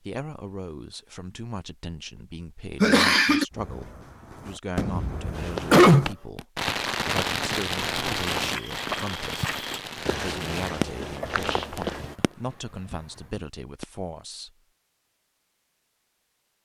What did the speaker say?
The error arose from too much attention being paid to the struggle which was going on between the elderly people, without considering the issue of conflict, because in reality it was important not to confound stability with force.